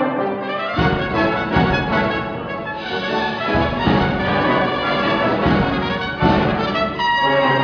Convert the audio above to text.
(no speech)